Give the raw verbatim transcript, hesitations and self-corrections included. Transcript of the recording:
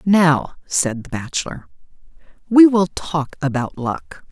"Now," said the bachelor, "we will talk about luck.